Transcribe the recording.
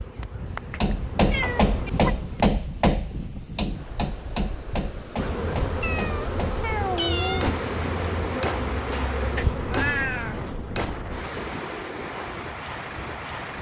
(no speech)